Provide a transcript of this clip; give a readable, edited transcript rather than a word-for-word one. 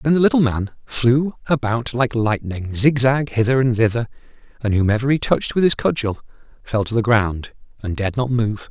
Then the little man flew about like lightning, zigzag hither and thither, and whomever he touched with his cudgel fell to the ground and dared not move.